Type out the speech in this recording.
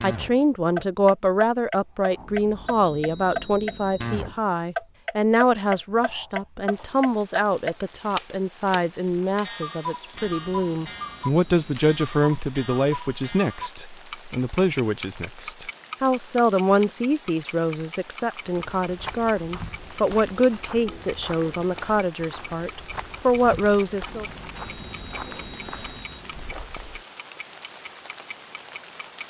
I trained one to go up a rather upright green holly about 25 feet high, and now it has rushed up and tumbles out at the top and sides in masses of its pretty bloom. And what does the judge affirm to be the life which is next, and the pleasure which is next? How seldom one sees these roses except in cottage gardens! But what good taste it shows on the cottager's part, for what rose is so